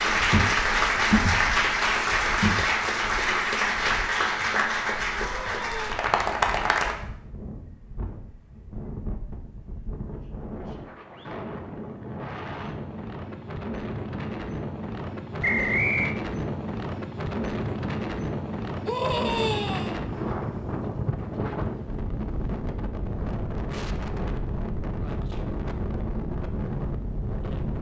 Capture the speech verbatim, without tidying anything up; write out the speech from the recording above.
(no speech)